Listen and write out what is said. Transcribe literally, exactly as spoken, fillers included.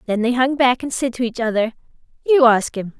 Then they hung back and said to each other, "You ask him."